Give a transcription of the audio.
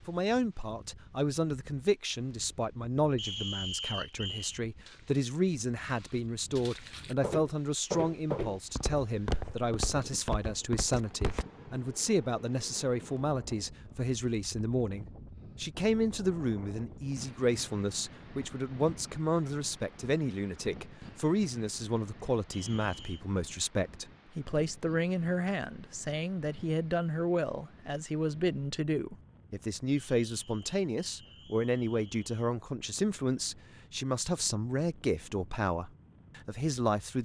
For my own part, I was under the conviction, despite my knowledge of the man's character and history, that his reason had been restored, and I felt under a strong impulse to tell him that I was satisfied as to his sanity, and would see about the necessary formalities for his release in the morning. She came into the room with an easy gracefulness which would at once command the respect of any lunatic, for easiness is one of the qualities mad people most respect. He placed the ring in her hand, saying that he had done her will, as he was bidden to do. If this new phase was spontaneous, or in any way due to her unconscious influence, she must have some rare gift or power. Of his life through